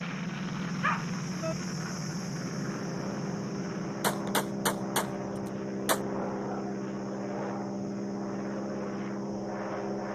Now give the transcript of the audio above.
(no speech)